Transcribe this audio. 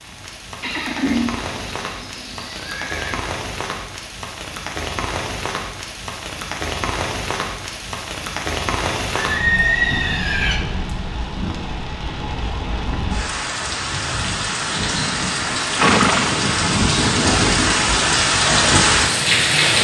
(no speech)